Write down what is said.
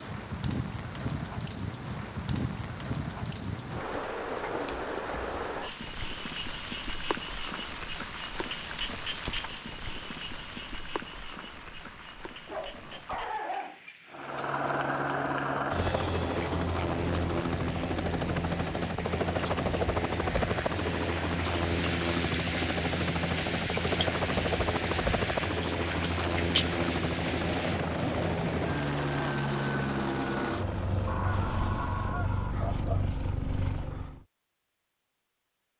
(no speech)